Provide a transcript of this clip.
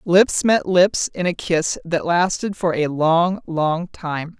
Lips met lips in a kiss that lasted for a long, long time.